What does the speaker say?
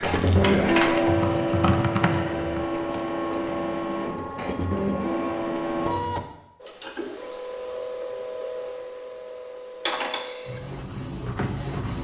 (no speech)